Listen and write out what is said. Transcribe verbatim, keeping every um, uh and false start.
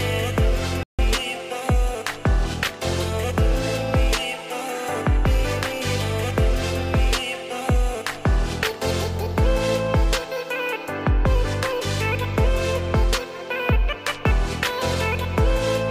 (no speech)